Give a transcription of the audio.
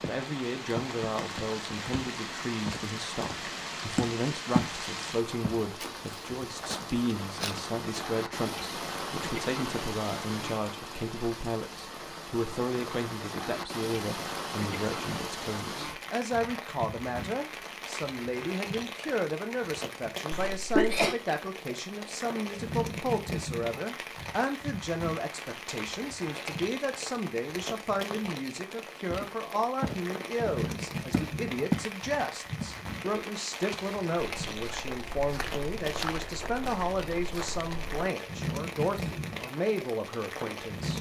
Every year, John Gerard builds some hundreds of trees for his stock and forms immense rafts of floating wood with joists, beams and slightly squared trunks, which were taken to Pizarre in charge of capable pilots who were thoroughly acquainted with the depths of the river and the direction of its currents. As I recall the matter, some lady had been cured of a nervous affection by a scientific application of some musical poultice or other, and the general expectation seems to be that someday we shall find in music a cure for all our human ills, as the idiot suggests. Wrote me stiff little notes in which she informed me that she was to spend the holidays with some Blanche, or Dorothy, or Mabel of her acquaintance.